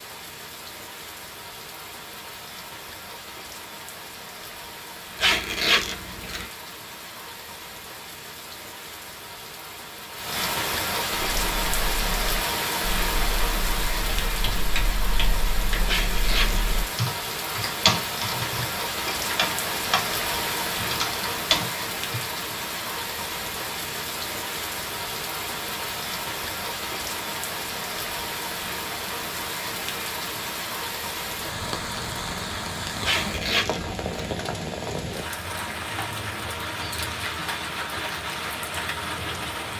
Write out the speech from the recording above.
(no speech)